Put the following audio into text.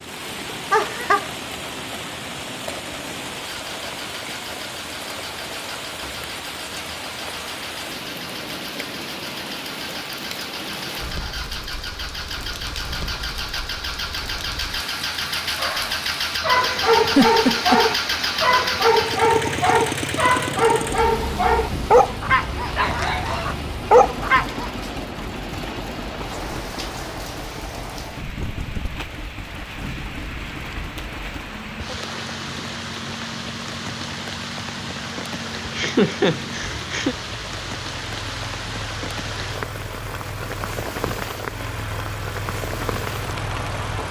(no speech)